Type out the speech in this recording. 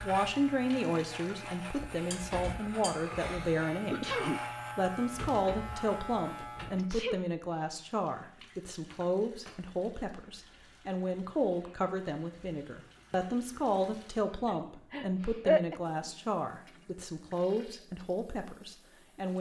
Wash and drain the oysters and put them in salt and water that will bear an inch. Let them scald till plump and put them in a glass jar with some cloves and whole peppers, and when cold, cover them with vinegar. Let them scald till plump and put them in a glass jar with some cloves and whole peppers,